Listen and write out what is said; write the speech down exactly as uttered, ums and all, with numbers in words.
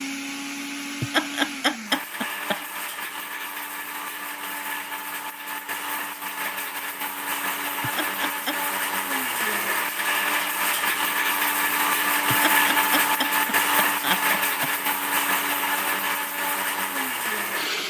(no speech)